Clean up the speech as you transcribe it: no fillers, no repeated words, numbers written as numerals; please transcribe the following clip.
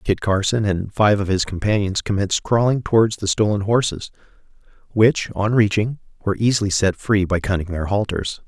Kit Carson and 5 of his companions commenced crawling towards the stolen horses, which, on reaching, were easily set free by cutting their halters.